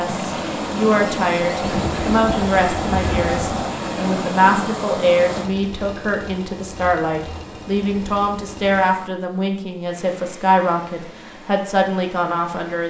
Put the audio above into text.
You are tired. Come out and rest, my dearest." And with a masterful air Demi took her into the starlight, leaving Tom to stare after them winking as if a sky rocket had suddenly gone off under his nose.